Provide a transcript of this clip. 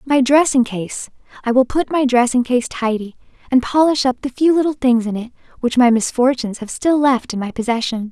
My dressing case. I will put my dressing case tidy and polish up the few little things in it which my misfortunes have still left in my possession.